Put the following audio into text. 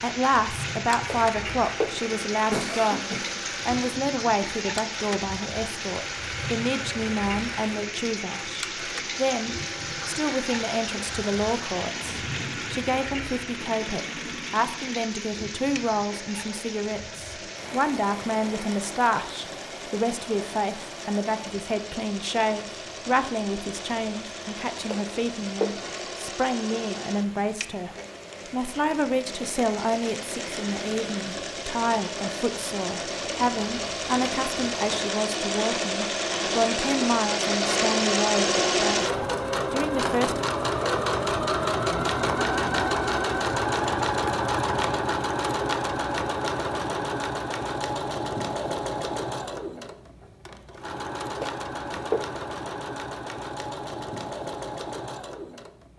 At last, about 5 o'clock, she was allowed to go, and was led away through the back door by her escort, the Nijni man and the Chuvash. Then, still within the entrance to the law courts, she gave them 50 kopek, asking them to get her 2 rolls and some cigarettes. One dark man with a moustache, the rest of his face and the back of his head clean shaved, rattling with his chains and catching her feet in them, sprang near and embraced her. Maslova reached her cell only at 6 in the evening, tired and footsore, having, unaccustomed as she was to walking, gone 10 miles on the stony road that day. During the first